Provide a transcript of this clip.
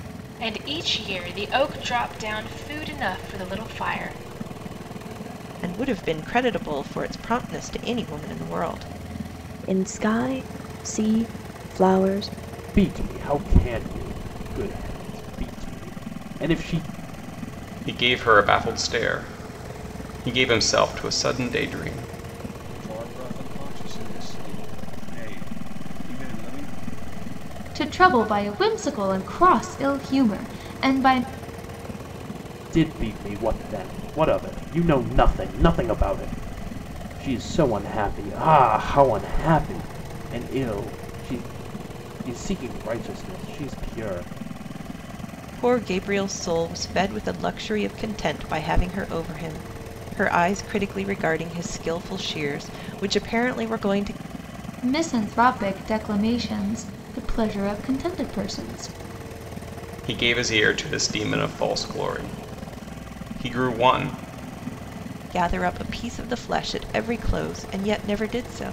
And each year the oak dropped down food enough for the little fire, and would have been creditable for its promptness to any woman in the world. In sky, sea, flowers. Beat me, how can you? Good heavens, beat me. And if she... He gave her a baffled stare. He gave himself to a sudden daydream. To trouble by a whimsical and cross ill humor, and by... Did beat me, what then? What of it? You know nothing about it. She is so unhappy, how unhappy, and ill. She's seeking righteousness, she's pure. Poor Gabriel's soul was fed with the luxury of content by having her over him, her eyes critically regarding his skillful shears, which apparently were going to... Misanthropic declamations, the pleasure of contented persons. He gave his ear to this demon of false glory. He grew one. Gather up a piece of the flesh at every close, and yet never did so.